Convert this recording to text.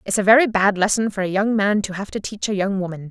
It's a very bad lesson for a young man to have to teach a young woman.